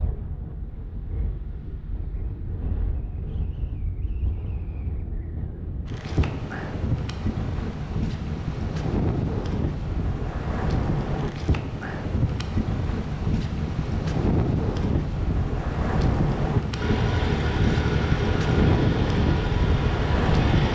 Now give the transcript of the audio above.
(no speech)